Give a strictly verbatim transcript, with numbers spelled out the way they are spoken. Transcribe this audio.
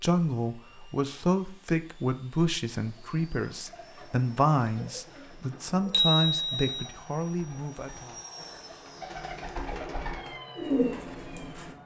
jungle was so thick with bushes and creepers and vines that sometimes they could hardly move at all.